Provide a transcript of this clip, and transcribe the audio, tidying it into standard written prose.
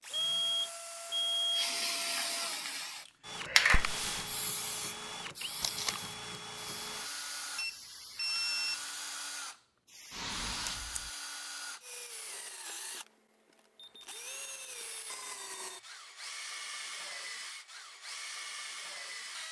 (no speech)